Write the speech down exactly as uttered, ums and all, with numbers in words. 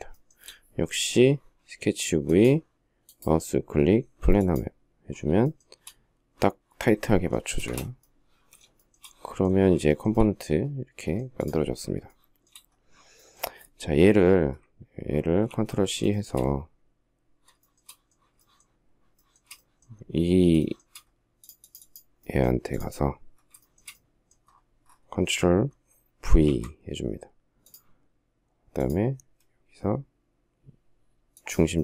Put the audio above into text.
됩니다. 역시 스케치 유브이 마우스 클릭 플래너 맵 해주면 딱 타이트하게 맞춰줘요. 그러면 이제 컴포넌트 이렇게 만들어졌습니다. 자, 얘를 얘를 컨트롤 씨 해서 이 얘한테 가서 컨트롤 브이 해줍니다. 그 다음에 여기서 중심